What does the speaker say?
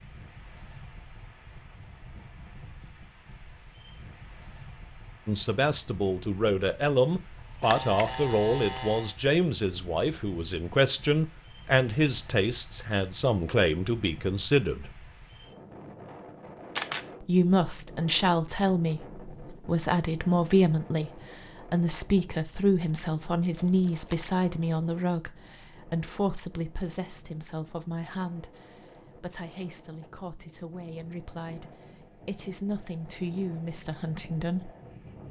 Sebastable to Rhoda Ellam, but after all it was James's wife who was in question, and his tastes had some claim to be considered. "You must and shall tell me," was added more vehemently, and the speaker threw himself on his knees beside me on the rug, and forcibly possessed himself of my hand, but I hastily caught it away and replied, "It is nothing to you, Mr. Huntingdon."